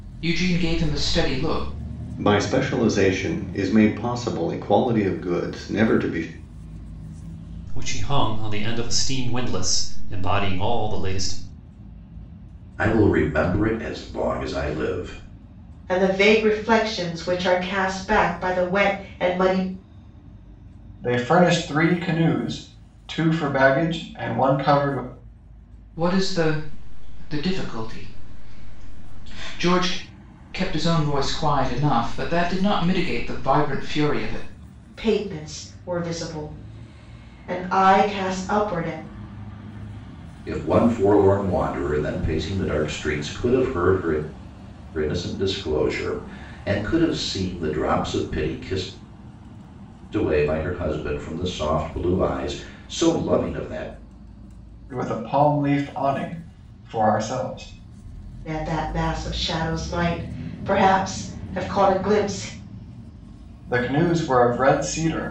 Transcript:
Eugene gave him a steady look. By specialization is made possible a quality of goods never to be... which he hung on the end of a steam windlass, embodying all the latest... I will remember it as long as I live. And the vague reflections which are cast back by the wet and muddy... They furnished 3 canoes, 2 for baggage and 1 covered with... What is the difficulty? George kept his own voice quiet enough, but that did not mitigate the vibrant fury of it. Pavements were visible, an eye cast upward and... If one forlorn wanderer then pacing the dark streets could have heard her innocent disclosure, and could have seen the drops of pity kissed away by her husband from the soft blue eyes, so loving of that, with a palm leaf awning for ourselves. That mass of shadows might, perhaps, have caught a glimpse. The canoes were of red cedar,